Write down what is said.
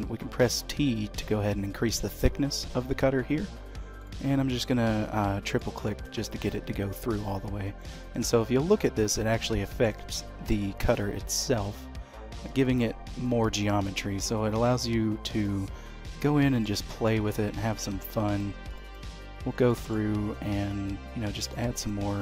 We can press T to go ahead and increase the thickness of the cutter here. And I'm just going to triple click just to get it to go through all the way. And so if you look at this, it actually affects the cutter itself, giving it more geometry. So it allows you to go in and just play with it and have some fun. We'll go through and just add some more